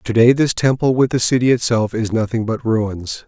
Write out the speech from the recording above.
Today this temple with the city itself is nothing but ruins.